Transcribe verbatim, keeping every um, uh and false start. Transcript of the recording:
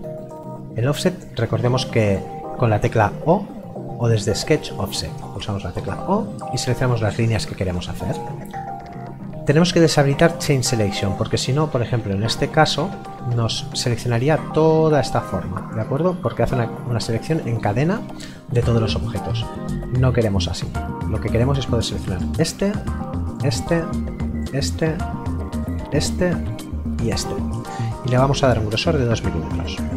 El offset, recordemos que con la tecla O o desde Sketch Offset, pulsamos la tecla O y seleccionamos las líneas que queremos hacer. Tenemos que deshabilitar Chain Selection, porque si no, por ejemplo, en este caso nos seleccionaría toda esta forma, ¿de acuerdo? Porque hace una, una selección en cadena de todos los objetos. No queremos así. Lo que queremos es poder seleccionar este, este, este, este y este. Y le vamos a dar un grosor de dos milímetros.